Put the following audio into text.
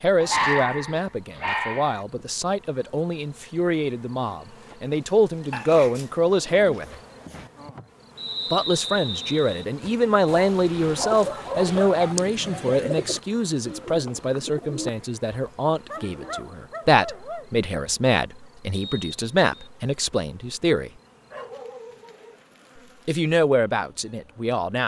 Harris drew out his map again after a while, but the sight of it only infuriated the mob, and they told him to go and curl his hair with it. Thoughtless friends jeer at it, and even my landlady herself has no admiration for it and excuses its presence by the circumstances that her aunt gave it to her. That made Harris mad, and he produced his map and explained his theory. If you know whereabouts in it we are now,